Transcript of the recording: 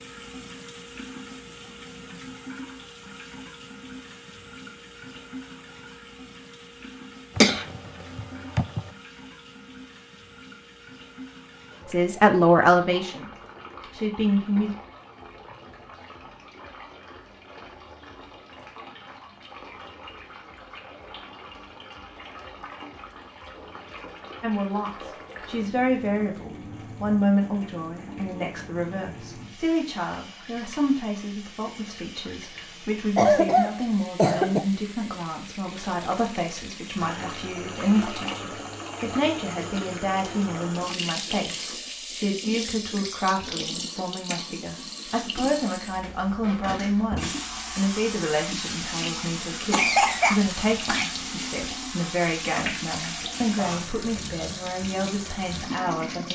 Is at lower elevation. Should be and we're lost. She's very variable. One moment all joy and the next the reverse. Silly child, there are some faces with faultless features which would receive nothing more than an indifferent glance, while beside other faces which might have fused and instituted. If nature had been in bad humour in moulding my face, she has used her tools craftily in forming my figure. I suppose I'm a kind of uncle and brother in one, and as either relationship entitles me to a kiss, I'm going to take one, he said, in a very gallant manner. And Granny put me to bed, where I yelled with pain for hours.